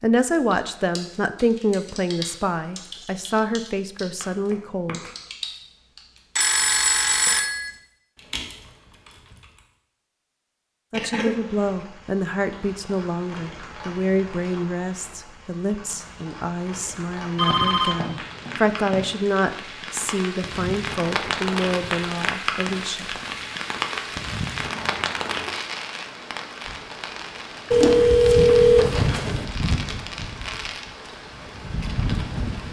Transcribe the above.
And as I watched them, not thinking of playing the spy, I saw her face grow suddenly cold. Such a little blow, and the heart beats no longer. The weary brain rests, the lips and eyes smile never again. For I thought I should not see the fine folk in more than all, Alicia.